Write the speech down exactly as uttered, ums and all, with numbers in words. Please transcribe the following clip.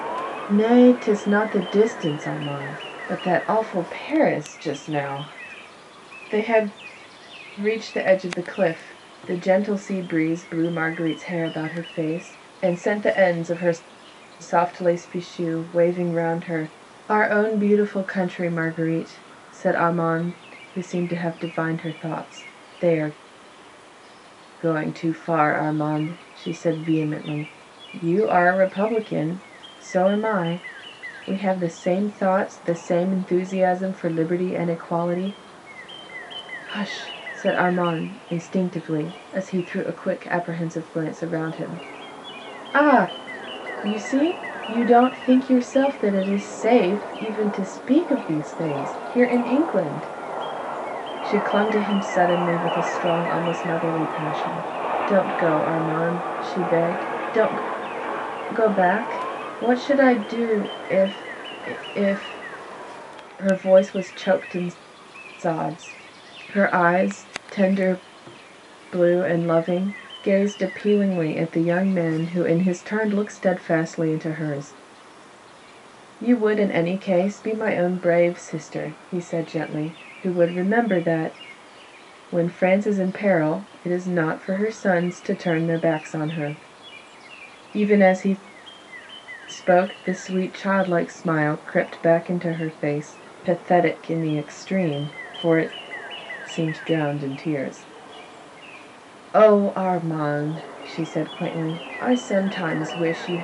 Nay, 'tis not the distance I mind, but that awful Paris just now. They had reached the edge of the cliff. The gentle sea breeze blew Marguerite's hair about her face, and sent the ends of her soft lace fichu waving round her. "Our own beautiful country, Marguerite," said Armand, who seemed to have divined her thoughts. "They are going too far, Armand," she said vehemently. "You are a Republican. So am I. We have the same thoughts, the same enthusiasm for liberty and equality." "Hush," said Armand, instinctively, as he threw a quick, apprehensive glance around him. "Ah! You see, you don't think yourself that it is safe even to speak of these things, here in England." She clung to him suddenly with a strong, almost motherly passion. "Don't go, Armand," she begged. "Don't go back. What should I do if... if... Her voice was choked in sobs. Her eyes, tender, blue, and loving, gazed appealingly at the young man, who in his turn looked steadfastly into hers. "You would, in any case, be my own brave sister," he said gently, "who would remember that, when France is in peril, it is not for her sons to turn their backs on her." Even as he spoke, the sweet childlike smile crept back into her face, pathetic in the extreme, for it seemed drowned in tears. "Oh, Armand," she said quaintly, "I sometimes wish you